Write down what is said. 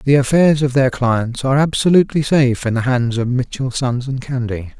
The affairs of their clients are absolutely safe in the hands of Mitchell, Sons & Candy.